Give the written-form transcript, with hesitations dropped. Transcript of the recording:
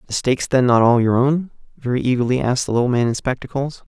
The stakes then not all your own? Very eagerly asked the little man in spectacles.